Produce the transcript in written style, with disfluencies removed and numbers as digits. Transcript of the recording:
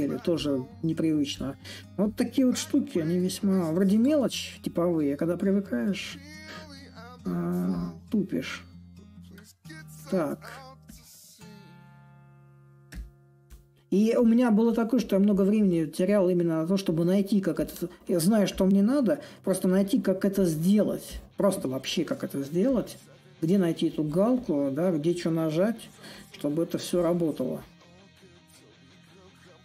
тоже непривычно. Вот такие вот штуки, они весьма вроде мелочь типовые, когда привыкаешь, тупишь. Так. И у меня было такое, что я много времени терял именно на то, чтобы найти, как это... Я знаю, что мне надо, просто найти, как это сделать. Просто вообще, как это сделать. Где найти эту галку, да, где что нажать, чтобы это все работало.